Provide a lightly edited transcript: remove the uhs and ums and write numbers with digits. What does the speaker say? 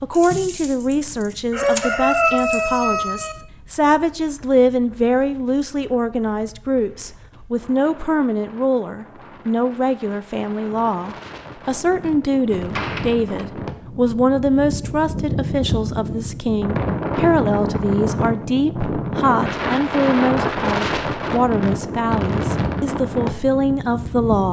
According to the researches of the best anthropologists, savages live in very loosely organized groups, with no permanent ruler, no regular family law. A certain Dudu, David, was one of the most trusted officials of this king. Parallel to these are deep, hot, and for the most part waterless valleys. Is the fulfilling of the law.